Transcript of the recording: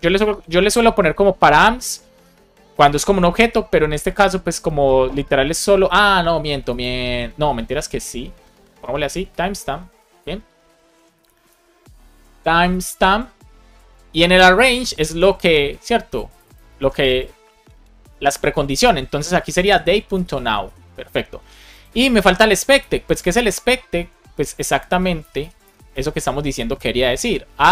Yo le suelo poner como params cuando es como un objeto, pero en este caso pues como literal es solo... Ah, no, miento. No, mentiras que sí. Pongámosle así, timestamp. Bien. Timestamp. Y en el arrange es lo que, ¿cierto? Lo que... Las precondiciones. Entonces aquí sería day.now. Perfecto. Y me falta el expected. Pues, ¿qué es el expected? Pues exactamente eso que estamos diciendo quería decir.